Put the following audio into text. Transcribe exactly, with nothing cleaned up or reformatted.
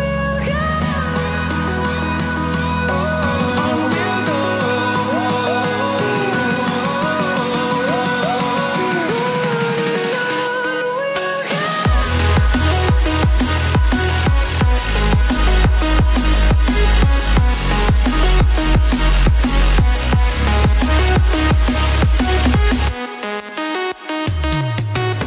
(no speech)